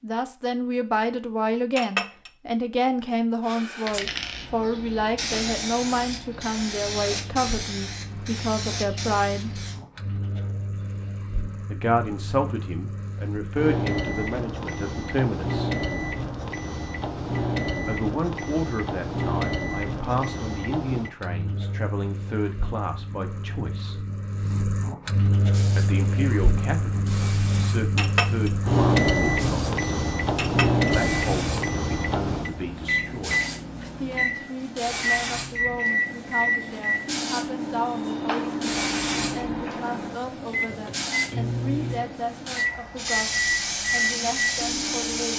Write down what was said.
Thus then we abided a while again, and again came the horn's voice, for belike they had no mind to come their way covertly, because of their pride. The guard insulted him and referred him to the management of the terminus. Over 1/4 of that time I had passed on the Indian trains travelling 3rd class by choice. At the imperial capital, certain 3rd class book shops, black holes fit only to be destroyed. He and 3 dead men of the Romans we counted there, up and down with old spears, and we passed on over them, and 3 dead despots of the Goths, and we left them for the